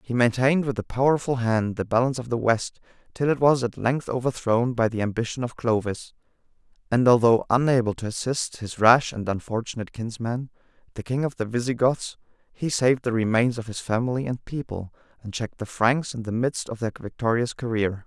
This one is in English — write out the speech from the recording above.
He maintained with a powerful hand the balance of the West, till it was at length overthrown by the ambition of Clovis. And although unable to assist his rash and unfortunate kinsman, the king of the Visigoths, he saved the remains of his family and people, and checked the Franks in the midst of their victorious career.